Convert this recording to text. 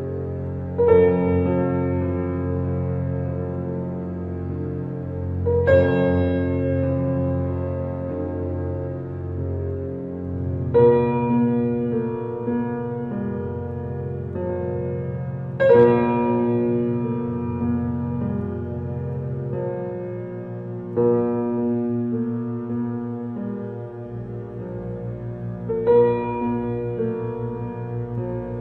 (no speech)